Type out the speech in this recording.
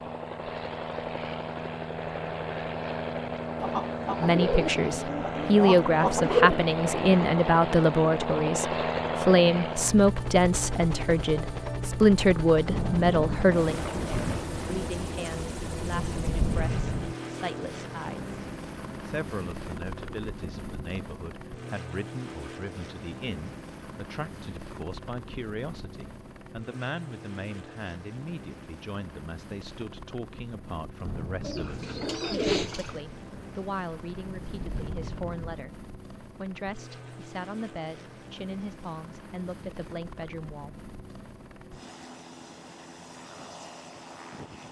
Many pictures, heliographs of happenings in and about the laboratories. Flame, smoke dense and turgid, splintered wood, metal hurtling, breathing hands, lacerated breaths, sightless eyes. Several of the notabilities of the neighbourhood had ridden or driven to the inn, attracted of course by curiosity, and the man with the maimed hand immediately joined them as they stood talking apart from the rest of us. He turned quickly, the while reading repeatedly his foreign letter. When dressed, he sat on the bed, chin in his palms, and looked at the blank bedroom wall.